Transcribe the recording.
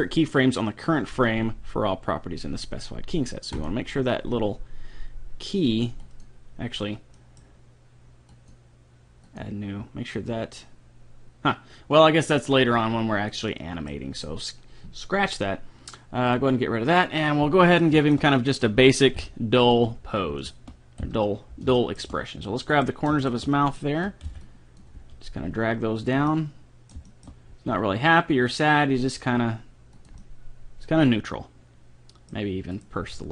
keyframes on the current frame for all properties in the specified keying set. So we want to make sure that little key, actually, add new, make sure that, well, I guess that's later on when we're actually animating, so scratch that. Go ahead and get rid of that, and we'll go ahead and give him kind of just a basic dull pose, or dull expression. So let's grab the corners of his mouth there, just kind of drag those down. He's not really happy or sad, he's just kind of neutral. Maybe even purse the lips.